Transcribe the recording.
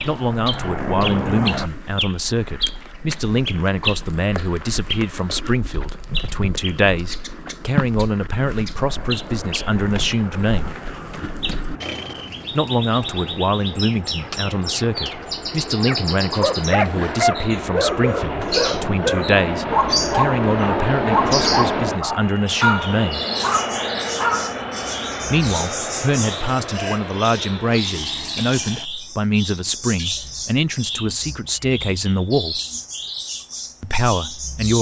Not long afterward, while in Bloomington, out on the circuit, Mr. Lincoln ran across the man who had disappeared from Springfield between 2 days, carrying on an apparently prosperous business under an assumed name. Not long afterward, while in Bloomington, out on the circuit, Mr. Lincoln ran across the man who had disappeared from Springfield between 2 days, carrying on an apparently prosperous business under an assumed name. Meanwhile, Hearn had passed into one of the large embrasures and opened, by means of a spring, an entrance to a secret staircase in the wall. Power and your